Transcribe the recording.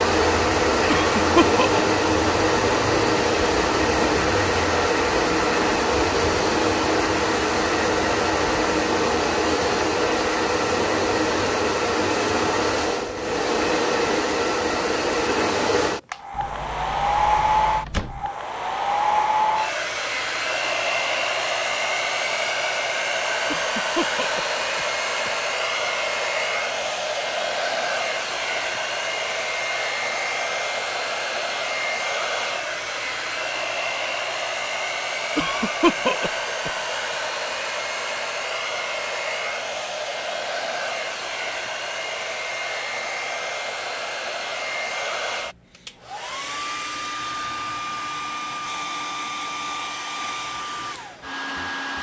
(no speech)